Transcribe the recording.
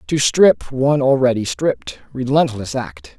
To strip one already stripped, relentless act.